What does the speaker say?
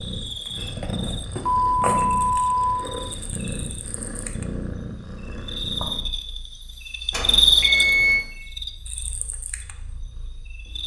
(no speech)